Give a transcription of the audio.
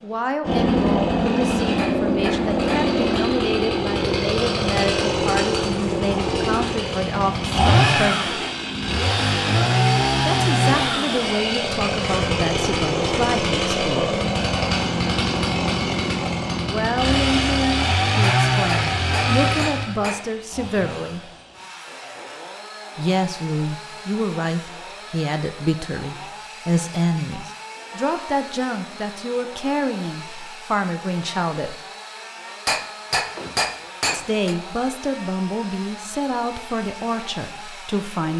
While enrolled he received information that he had been nominated by the Native American Party in his native country for the office of president. That's exactly the way you talk about Betsy Butterfly in school. Well, Lincoln, he explained, looking at Buster severely. Yes, Louis, you were right, he added bitterly, as enemies. Drop that junk that you were carrying, Farmer Green shouted. Next day, Buster Bumblebee set out for the orchard to find